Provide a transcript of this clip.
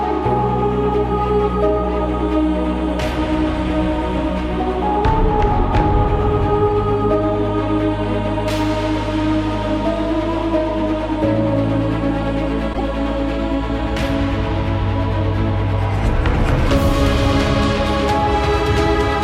(no speech)